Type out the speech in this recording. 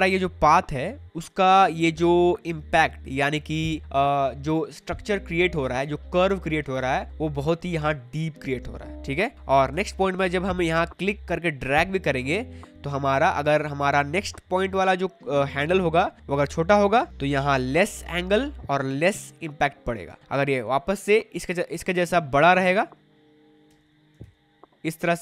ये जो पाथ है उसका ये जो इम्पैक्ट यानी कि जो स्ट्रक्चर क्रिएट हो रहा है, जो कर्व क्रिएट हो रहा है, वो बहुत ही यहाँ डीप क्रिएट हो रहा है। ठीक है, और नेक्स्ट पॉइंट में जब हम यहाँ क्लिक करके ड्रैग भी करेंगे तो अगर हमारा नेक्स्ट पॉइंट वाला जो हैंडल होगा वो अगर छोटा होगा तो यहाँ लेस एंगल और लेस इम्पैक्ट पड़ेगा। अगर ये वापस से इसके जैसा बड़ा रहेगा, इस तरह